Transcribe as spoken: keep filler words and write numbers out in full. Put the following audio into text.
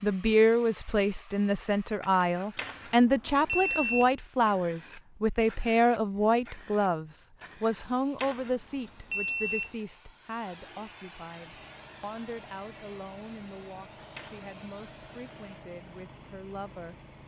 The bier was placed in the center aisle, and the chaplet of white flowers, with a pair of white gloves, was hung over the seat which the deceased had occupied. Wandered out alone in the walks she had most frequented with her lover.